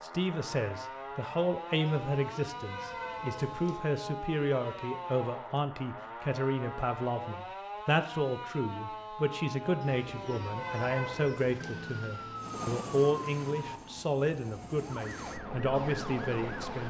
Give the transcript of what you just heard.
Steva says the whole aim of her existence is to prove her superiority over Auntie Katerina Pavlovna. That's all true, but she's a good-natured woman and I am so grateful to her. They were all English, solid and of good make, and obviously very expensive.